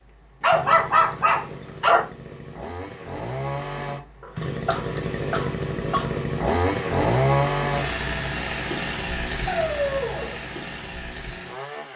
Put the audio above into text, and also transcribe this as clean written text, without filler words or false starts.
(no speech)